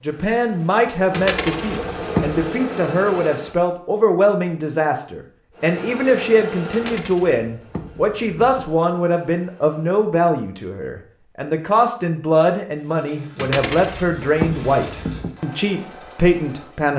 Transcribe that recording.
Japan might have met defeat, and defeat to her would have spelt overwhelming disaster. And even if she had continued to win, what she thus won would have been of no value to her, and the cost in blood and money would have left her drained white. Cheap patent panacea.